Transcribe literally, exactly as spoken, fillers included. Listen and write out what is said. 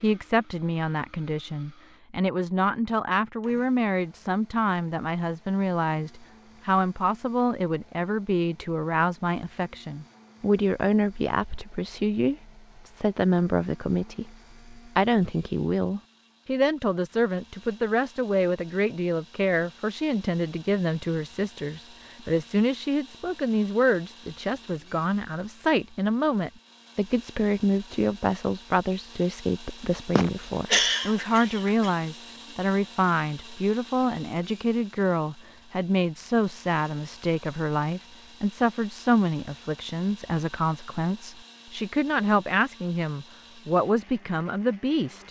He accepted me on that condition, and it was not until after we were married some time that my husband realized how impossible it would ever be to arouse my affection. "Would your owner be apt to pursue you?" said a member of the committee. "I don't think he will." He then told the servant to put the rest away with a great deal of care, for she intended to give them to her sisters. But as soon as she had spoken these words, the chest was gone out of sight in a moment. The good spirit moved two of Basil's brothers to escape the spring before. It was hard to realize that a refined, beautiful, and educated girl had made so sad a mistake of her life, and suffered so many afflictions as a consequence. She could not help asking him what was become of the Beast.